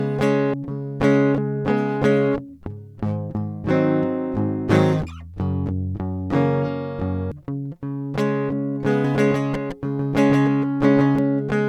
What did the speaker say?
(no speech)